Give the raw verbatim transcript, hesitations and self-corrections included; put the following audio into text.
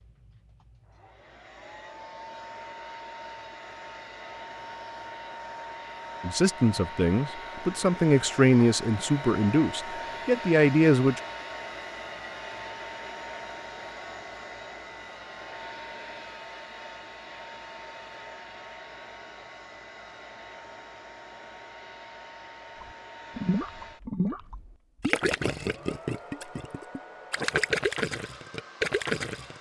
Existence of things, but something extraneous and superinduced, yet the ideas which